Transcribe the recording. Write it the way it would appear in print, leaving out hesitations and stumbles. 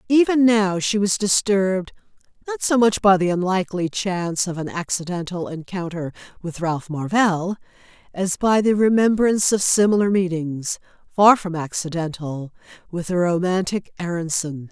Even now she was disturbed, not so much by the unlikely chance of an accidental encounter with Ralph Marvell, as by the remembrance of similar meetings, far from accidental, with the romantic Aronson.